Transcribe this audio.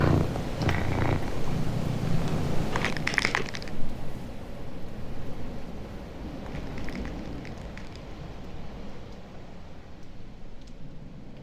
(no speech)